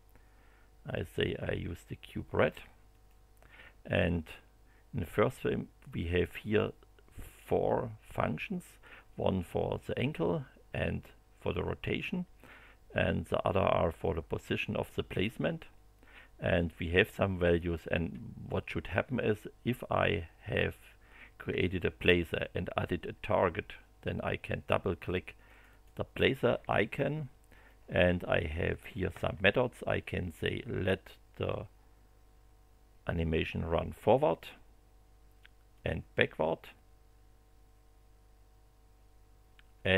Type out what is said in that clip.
I say I use the cube red, and in the first frame we have here 4 functions, one for the angle and for the rotation, and the other are for the position of the placement. And we have some values, and what should happen is, if I have created a placer and added a target, then I can double click the placer icon, and I have here some methods. I can say let the animation run forward and backward,